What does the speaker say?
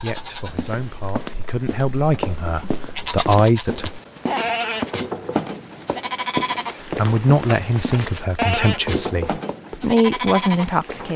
Yet, for his own part, he couldn't help liking her, the eyes that and would not let him think of her contemptuously. He wasn't intoxicated.